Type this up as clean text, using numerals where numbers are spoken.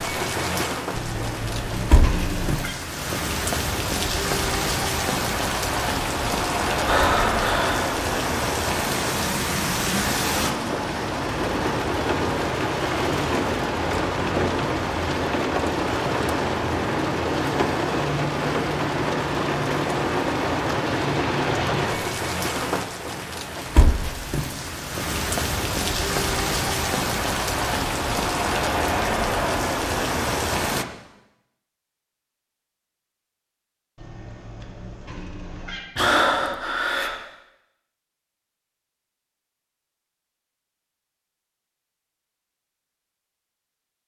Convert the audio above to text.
(no speech)